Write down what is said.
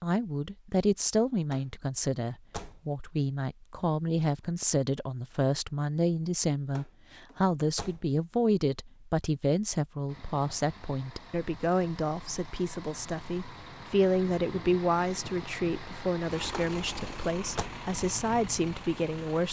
I would that it still remained to consider what we might calmly have considered on the first Monday in December, how this could be avoided, but events have rolled past that point. "Better be going, Dolph," said peaceable Stuffy, feeling that it would be wise to retreat before another skirmish took place, as his side seemed to be getting the worst